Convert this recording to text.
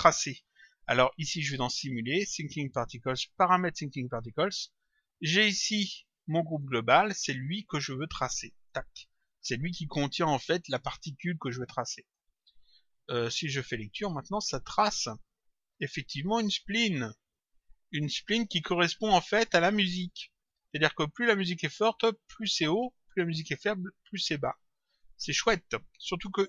tracé. Alors ici, je vais dans Simuler, Thinking Particles, paramètres Thinking Particles. J'ai ici mon groupe global, c'est lui que je veux tracer. Tac. C'est lui qui contient en fait la particule que je veux tracer. Si je fais lecture, maintenant ça trace effectivement une spline. Une spline qui correspond en fait à la musique. C'est-à-dire que plus la musique est forte, plus c'est haut, plus la musique est faible, plus c'est bas. C'est chouette. Surtout que